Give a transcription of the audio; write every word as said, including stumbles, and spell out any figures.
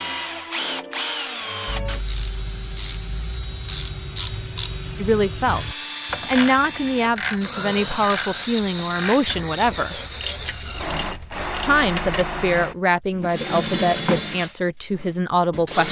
He really felt, and not in the absence of any powerful feeling or emotion whatever. "Time," said the spirit, rapping by the alphabet, this answer to his inaudible question.